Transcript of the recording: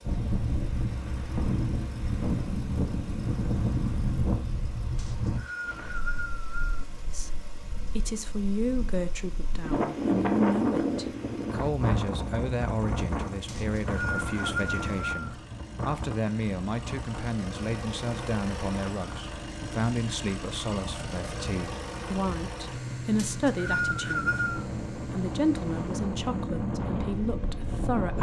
It is for you, Gertrude McDowell, and you know it. Coal measures owe their origin to this period of profuse vegetation. After their meal, my two companions laid themselves down upon their rugs, and found in sleep a solace for their fatigue. White, in a studied attitude, and the gentleman was in chocolate, and he looked a thorough